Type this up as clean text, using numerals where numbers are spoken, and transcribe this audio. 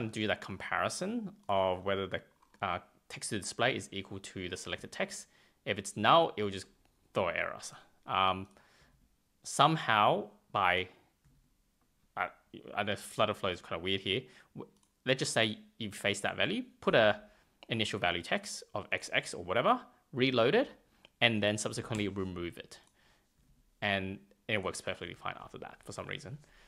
do that comparison of whether the text to display is equal to the selected text. If it's null, it will just throw errors. Somehow, by the Flutter flow is kind of weird here. Let's just say you face that value, put a initial value text of XX or whatever, reload it, and then subsequently remove it. And it works perfectly fine after that for some reason.